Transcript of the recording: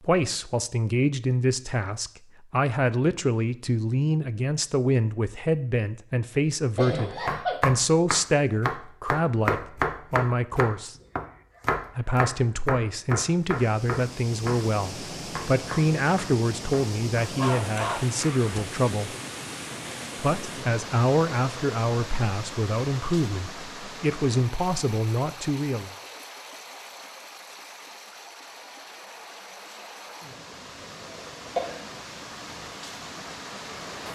Twice whilst engaged in this task, I had literally to lean against the wind with head bent and face averted, and so stagger, crab-like, on my course. I passed him twice and seemed to gather that things were well, but Crean afterwards told me that he had had considerable trouble. But as hour after hour passed without improvement, it was impossible not to realize.